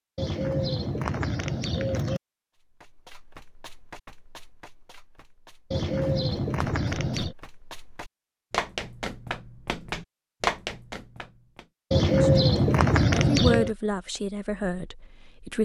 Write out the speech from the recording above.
Every word of love she had ever heard,